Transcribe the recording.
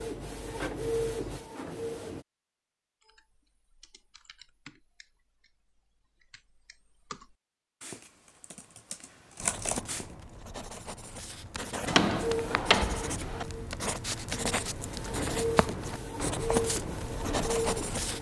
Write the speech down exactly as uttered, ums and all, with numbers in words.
(no speech)